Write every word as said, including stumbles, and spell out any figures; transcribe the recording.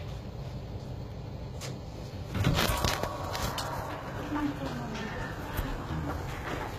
(no speech)